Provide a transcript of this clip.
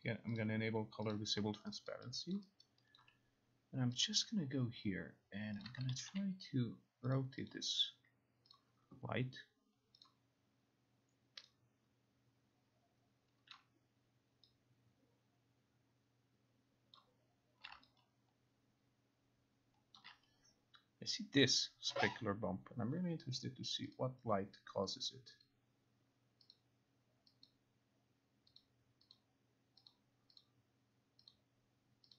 Again, I'm going to enable color visible transparency. And I'm just going to go here and I'm going to try to rotate this light. I see this specular bump and I'm really interested to see what light causes it.